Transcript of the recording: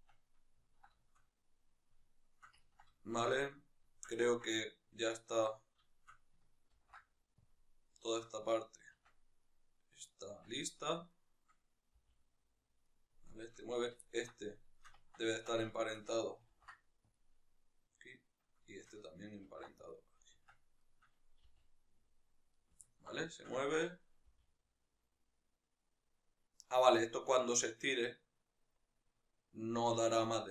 Vale, creo que ya está toda esta parte. Está lista. Este mueve, este debe estar emparentado aquí y este también emparentado aquí. Vale, se mueve. Ah, vale, esto cuando se estire no dará más de